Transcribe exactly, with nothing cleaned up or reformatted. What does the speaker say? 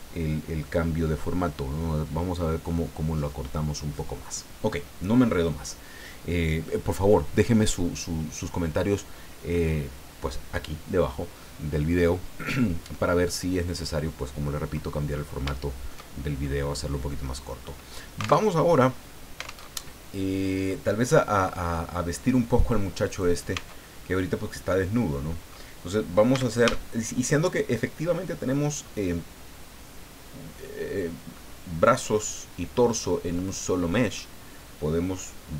el, el cambio de formato, ¿no? Vamos a ver cómo, cómo lo acortamos un poco más. Ok, no me enredo más. Eh, por favor, déjenme su, su, sus comentarios eh, pues aquí debajo del video para ver si es necesario, pues como les repito, cambiar el formato del video, hacerlo un poquito más corto. Vamos ahora eh, tal vez a, a, a vestir un poco al muchacho este que ahorita pues está desnudo, ¿no? Entonces vamos a hacer, y siendo que efectivamente tenemos eh, eh, brazos y torso en un solo mesh, podemos